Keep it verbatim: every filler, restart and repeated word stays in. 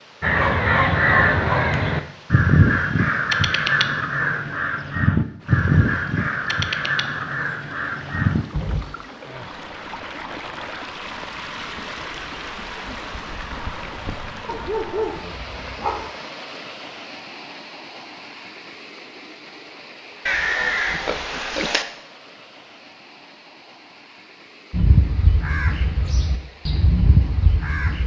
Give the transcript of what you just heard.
(no speech)